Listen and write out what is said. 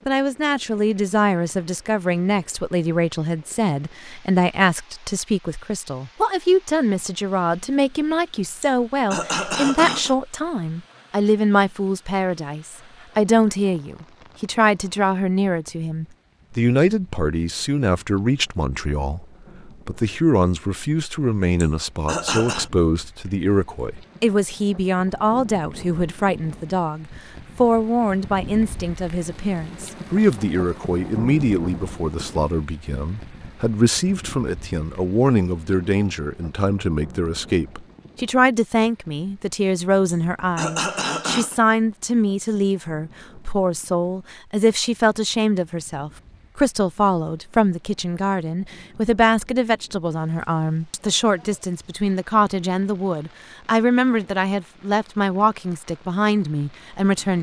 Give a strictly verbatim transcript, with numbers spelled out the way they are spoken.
but I was naturally desirous of discovering next what Lady Rachel had said, and I asked to speak with Crystal. What have you done, Mister Gerard, to make him like you so well in that short time? I live in my fool's paradise. I don't hear you. He tried to draw her nearer to him. The united party soon after reached Montreal, but the Hurons refused to remain in a spot so exposed to the Iroquois. It was he beyond all doubt who had frightened the dog, forewarned by instinct of his appearance. Three of the Iroquois, immediately before the slaughter began, had received from Etienne a warning of their danger in time to make their escape. She tried to thank me. The tears rose in her eyes. She signed to me to leave her, poor soul, as if she felt ashamed of herself. Crystal followed, from the kitchen garden, with a basket of vegetables on her arm. The short distance between the cottage and the wood, I remembered that I had left my walking stick behind me and returned